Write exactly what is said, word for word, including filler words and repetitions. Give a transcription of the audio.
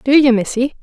Do you, Missy?